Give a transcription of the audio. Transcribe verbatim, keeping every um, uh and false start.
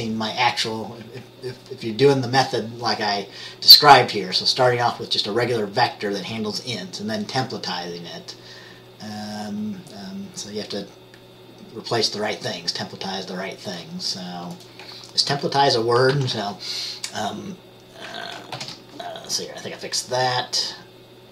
my actual, if, if, if you're doing the method like I described here, so starting off with just a regular vector that handles int and then templatizing it, um, um, so you have to replace the right things, templatize the right things. So is templatize a word? So um, uh, uh, so here, I think I fixed that.